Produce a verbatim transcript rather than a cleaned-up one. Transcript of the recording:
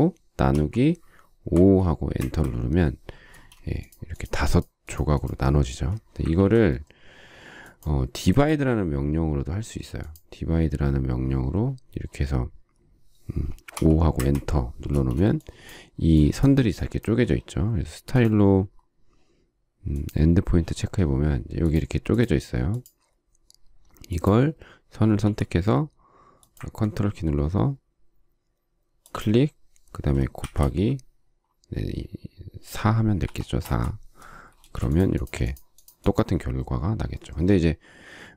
나누기 오 하고 엔터를 누르면 예, 이렇게 다섯 조각으로 나눠지죠. 이거를 어, divide라는 명령으로도 할 수 있어요. divide라는 명령으로 이렇게 해서 음, 오 하고 엔터 눌러 놓으면 이 선들이 이렇게 쪼개져 있죠. 그래서 스타일로 음, 엔드포인트 체크해 보면 여기 이렇게 쪼개져 있어요. 이걸 선을 선택해서 컨트롤 키 눌러서 클릭, 그 다음에 곱하기 네, 사 하면 됐겠죠. 사. 그러면 이렇게 똑같은 결과가 나겠죠. 근데 이제